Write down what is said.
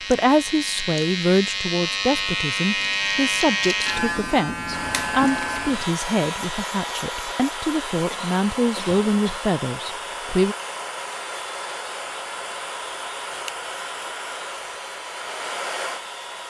But as his sway verged towards despotism, his subjects took offence, and split his head with a hatchet, and to the fort mantles woven with feathers,